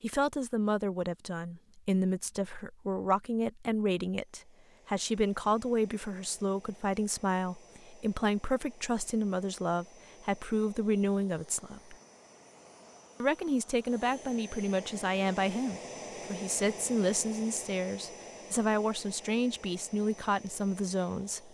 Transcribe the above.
He felt as the mother would have done, in the midst of her rocking it and raiding it, had she been called away before her slow, confiding smile, implying perfect trust in a mother's love, had proved the renewing of its love. I reckon he's taken aback by me pretty much as I am by him, for he sits and listens and stares, as if I were some strange beast newly caught in some of the zones,